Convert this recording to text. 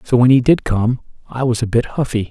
So when he did come, I was a bit huffy.